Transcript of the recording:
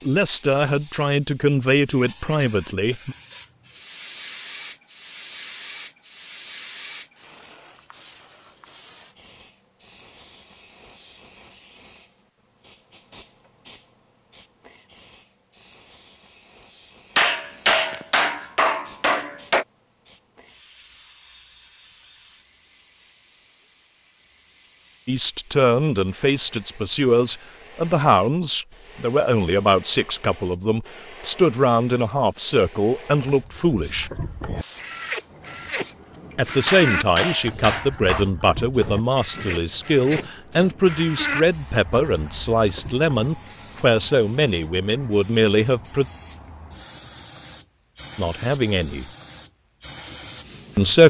Lester had tried to convey to it privately. The beast turned and faced its pursuers, and the hounds, there were only about 6 couple of them, stood round in a half-circle and looked foolish. At the same time she cut the bread and butter with a masterly skill, and produced red pepper and sliced lemon, where so many women would merely have not having any. And so